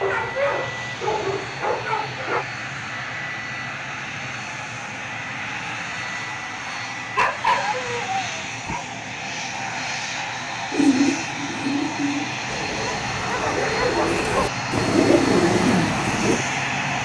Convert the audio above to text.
(no speech)